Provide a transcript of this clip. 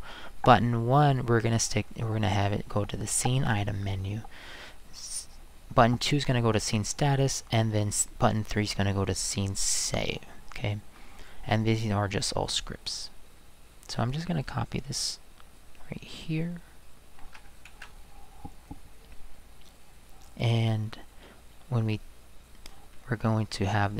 Button 1, we're gonna have it go to the scene item menu. Button 2 is gonna go to scene status, and then button 3 is gonna go to scene save. Okay, and these are just all scripts. So I'm just gonna copy this right here, and when we're going to have